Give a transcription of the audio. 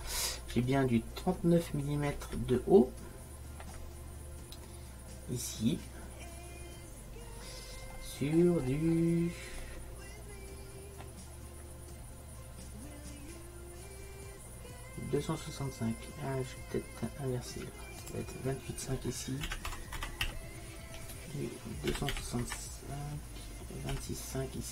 J'ai bien du 39 mm de haut. Ici. Sur du... « 265. Ah, je vais peut-être inverser. Ça va être 28,5 ici. 265, 26,5 ici.